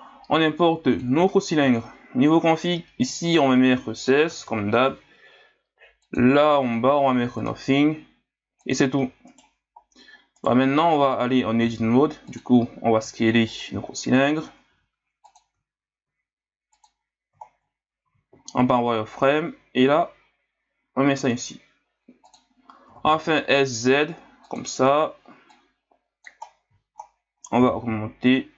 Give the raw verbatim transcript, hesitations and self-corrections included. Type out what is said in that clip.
On importe notre cylindre. Niveau config, ici on va mettre seize comme d'hab. Là en bas on va mettre nothing. Et c'est tout. Bah, maintenant on va aller en edit mode. Du coup on va scaler notre cylindre. En bas wireframe. Et là on met ça ici. On va faire S Z comme ça. On va augmenter